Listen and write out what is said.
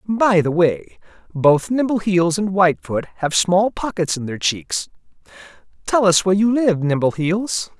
By the way, both Nimbleheels and Whitefoot have small pockets in their cheeks. Tell us where you live, Nimbleheels.